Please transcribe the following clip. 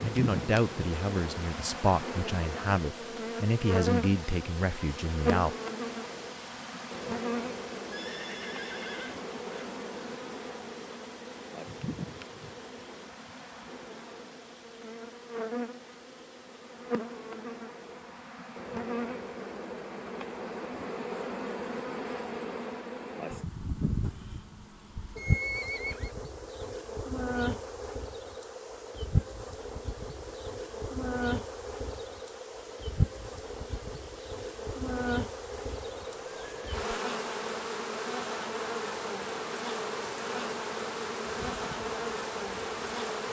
I do not doubt that he hovers near the spot which I inhabit, and if he has indeed taken refuge in the Alps,